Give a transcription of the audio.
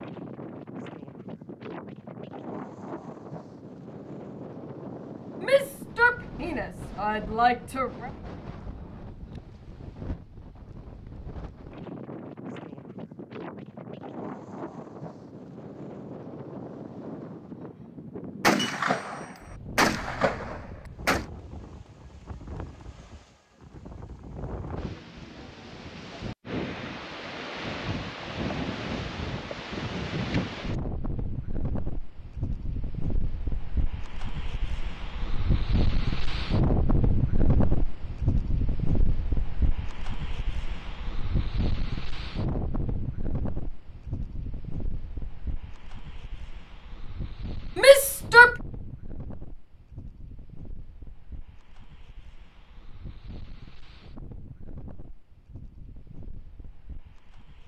Mr. Penis, I'd like to...